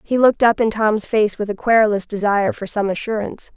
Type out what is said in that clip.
He looked up in Tom's face with a querulous desire for some assurance.